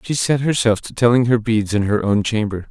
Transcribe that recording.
She set herself to telling her beads in her own chamber.